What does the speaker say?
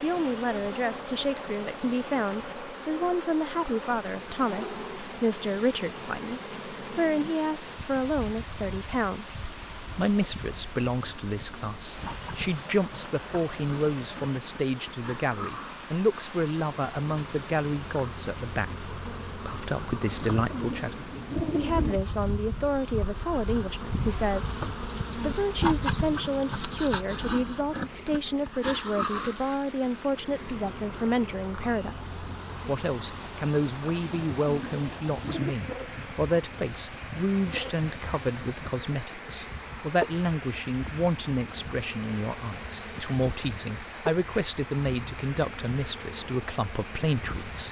The only letter addressed to Shakespeare that can be found is one from the happy father of Thomas, Mr. Richard Pliny, wherein he asks for a loan of £30. My mistress belongs to this class. She jumps the 14 rows from the stage to the gallery and looks for a lover among the gallery gods at the back. Puffed up with this delightful chatter. We have this on the authority of a solid Englishman who says, "The virtues essential and peculiar to the exalted station of British worthy debar the unfortunate possessor from entering paradise." What else can those wavy, well-combed locks mean, or that face rouged and covered with cosmetics, or that languishing, wanton expression in your eyes? For more teasing, I requested the maid to conduct her mistress to a clump of plane trees.